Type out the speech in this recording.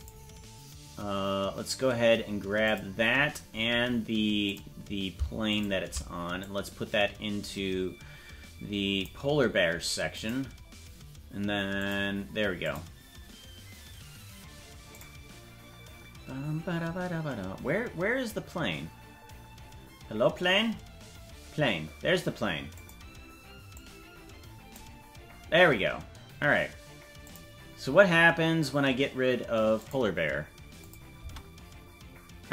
Let's go ahead and grab that and the plane that it's on, and let's put that into the polar bears section. And then there we go. Where is the plane? Hello, plane? Plane. There's the plane. There we go. Alright. So what happens when I get rid of polar bear?